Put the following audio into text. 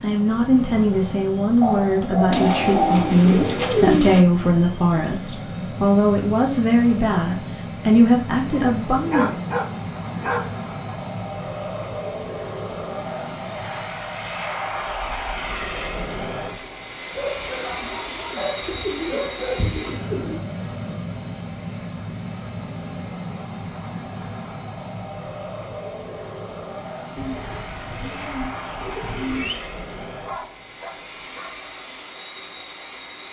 I am not intending to say one word about your treatment of me that day over in the forest, although it was very bad, and you have acted abominably.